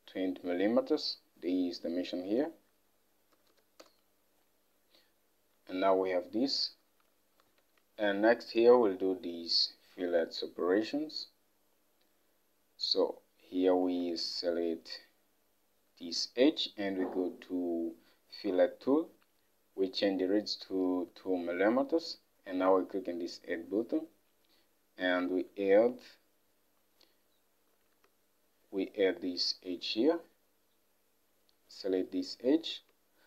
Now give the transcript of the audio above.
20 millimeters. This is the dimension here. And now we have this. And next here we'll do these fillet separations. So here we select this edge and we go to fillet tool. We change the radius to 2 millimeters, and now we click on this add button and we add this edge here. Select this edge.